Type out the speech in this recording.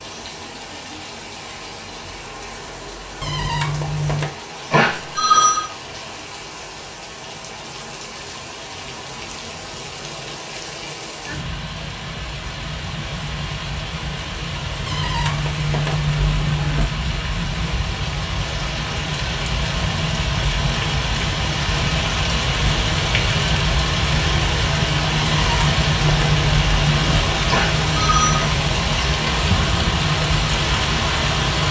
(no speech)